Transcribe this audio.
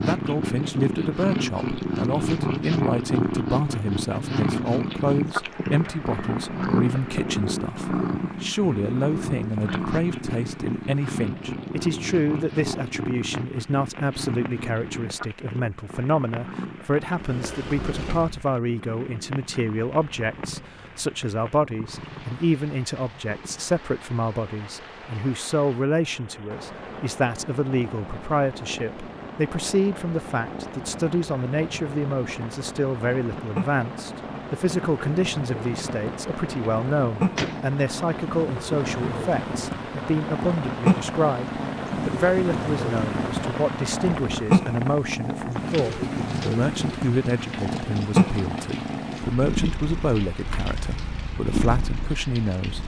That goldfinch lived at a bird shop and offered in writing to barter himself against old clothes, empty bottles, or even kitchen stuff. Surely a low thing and a depraved taste in any finch. It is true that this attribution is not absolutely characteristic of mental phenomena, for it happens that we put a part of our ego into material objects, such as our bodies, and even into objects separate from our bodies, and whose sole relation to us is that of a legal proprietorship. They proceed from the fact that studies on the nature of the emotions are still very little advanced. The physical conditions of these states are pretty well known, and their psychical and social effects have been abundantly described, but very little is known as to what distinguishes an emotion from thought. The merchant who had educated him was appealed to. The merchant was a bow-legged character, with a flat and cushiony nose,